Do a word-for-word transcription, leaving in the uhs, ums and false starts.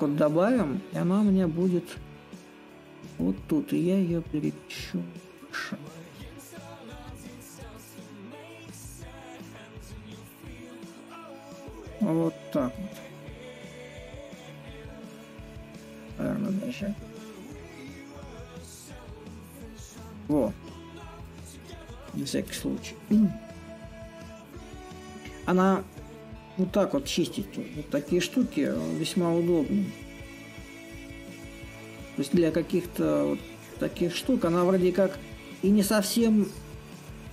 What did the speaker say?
вот добавим, и она у меня будет вот тут, и я ее перемещу выше. Вот так вот. Наверное, дальше. Во. На всякий случай. Она вот так вот чистить. Вот такие штуки весьма удобны. То есть для каких-то вот таких штук она вроде как и не совсем